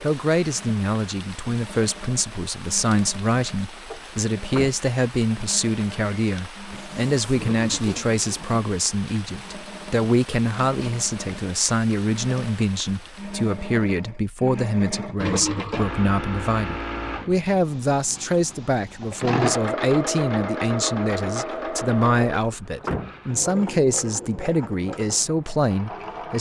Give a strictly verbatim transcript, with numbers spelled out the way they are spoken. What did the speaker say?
How great is the analogy between the first principles of the science of writing, as it appears to have been pursued in Chaldea, and as we can actually trace its progress in Egypt, that we can hardly hesitate to assign the original invention to a period before the Hamitic race had broken up and divided. We have thus traced back the forms of eighteen of the ancient letters to the Maya alphabet. In some cases, the pedigree is so plain